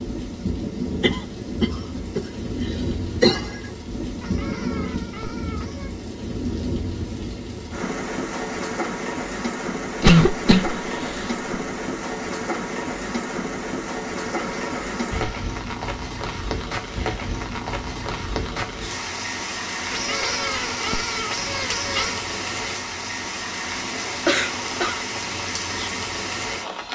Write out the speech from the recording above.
(no speech)